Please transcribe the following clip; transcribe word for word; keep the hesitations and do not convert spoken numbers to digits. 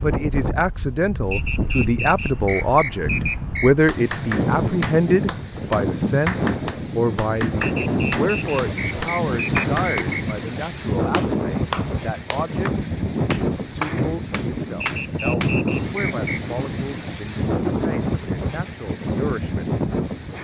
but it is accidental to the appetible object, whether it be apprehended by the sense or by the... Wherefore the power desired by the natural appetite, that object which is suitable to itself. Now, whereby the follicles, the nucleus, the natural nourishment